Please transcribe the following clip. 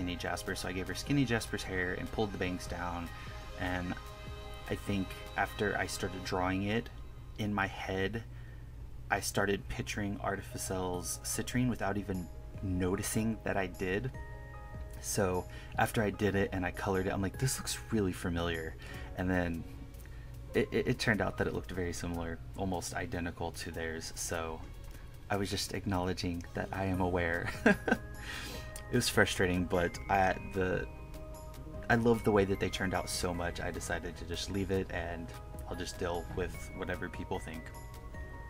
Skinny Jasper, so I gave her Skinny Jasper's hair and pulled the bangs down, and I think after I started drawing it, in my head, I started picturing Artificel's Citrine without even noticing that I did. So after I did it and I colored it, I'm like, this looks really familiar. And then it turned out that it looked very similar, almost identical to theirs. So I was just acknowledging that I am aware. It was frustrating, but I love the way that they turned out so much, I decided to just leave it, and I'll just deal with whatever people think.